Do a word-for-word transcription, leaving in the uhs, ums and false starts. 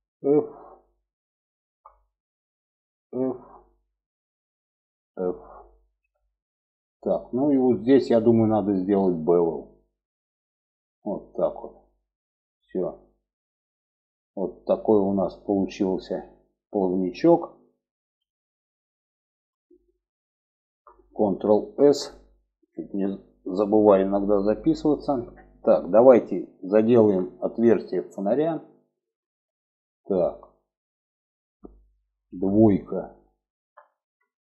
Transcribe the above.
if if f. Так, ну и вот здесь, я думаю, надо сделать bevel. Вот так вот. Все. Вот такой у нас получился плавничок. контрол эс. Чуть не забываю иногда записываться. Так, давайте заделаем отверстие фонаря. Так. Двойка.